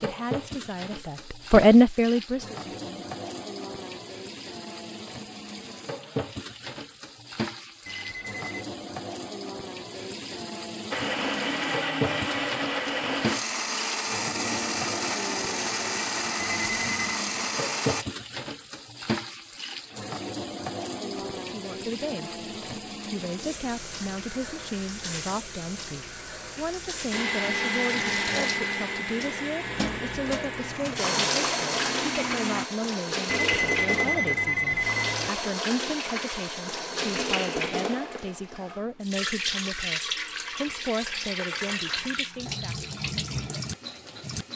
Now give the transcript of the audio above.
It had its desired effect, for Edna fairly bristled. The game. He raised his cap, mounted his machine, and was off down the street. One of the things that our sorority has pledged itself to do this year is to look up the stray girls in high school to see that they're not lonely and homesick during holiday season. After an instant's hesitation, she was followed by Edna, Daisy Culver, and those who'd come with her. Henceforth, there would again be two distinct factions.